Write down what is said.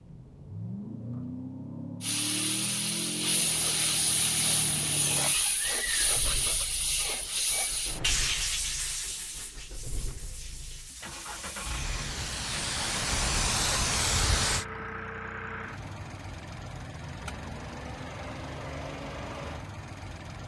(no speech)